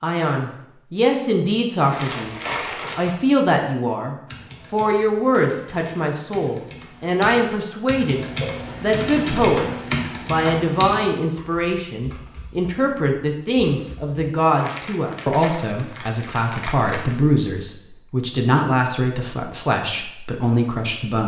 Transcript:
Ion. Yes, indeed, Socrates. I feel that you are, for your words touch my soul, and I am persuaded that good poets, by a divine inspiration, interpret the things of the gods to us. For also, as a class apart, the bruisers, which did not lacerate the flesh, but only crushed the bone.